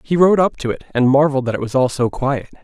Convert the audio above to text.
He rode up to it and marveled that it was all so quiet.